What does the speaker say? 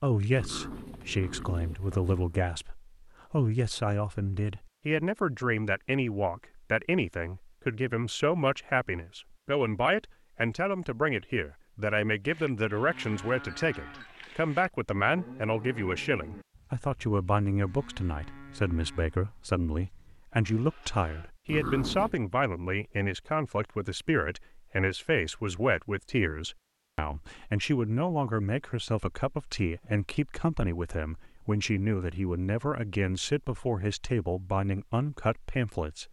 "Oh, yes," she exclaimed with a little gasp. "Oh, yes, I often did." He had never dreamed that any walk, that anything, could give him so much happiness. "Go and buy it, and tell them to bring it here, that I may give them the directions where to take it. Come back with the man, and I'll give you a shilling." "I thought you were binding your books tonight," said Miss Baker, suddenly, "and you looked tired." He had been sobbing violently in his conflict with the spirit, and his face was wet with tears. Now, and she would no longer make herself a cup of tea and keep company with him when she knew that he would never again sit before his table binding uncut pamphlets.